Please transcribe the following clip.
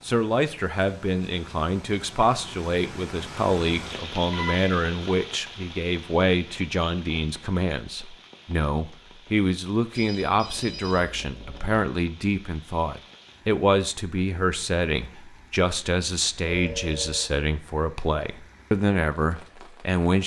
Sir Leicester had been inclined to expostulate with his colleague upon the manner in which he gave way to John Dene's commands. No, he was looking in the opposite direction, apparently deep in thought. It was to be her setting, just as a stage is a setting for a play. More than ever, and when